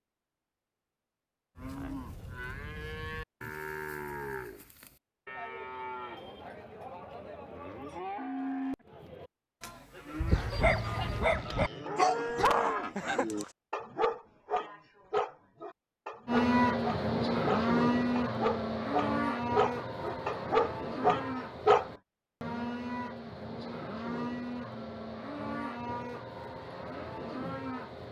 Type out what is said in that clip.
(no speech)